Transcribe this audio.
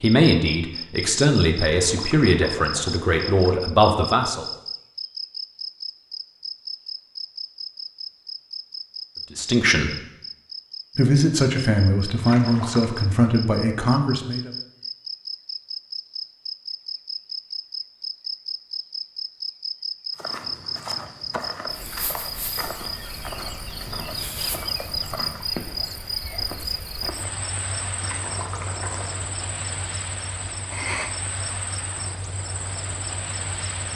He may indeed externally pay a superior deference to the great lord above the vassal. Distinction. To visit such a family was to find oneself confronted by a Congress made up.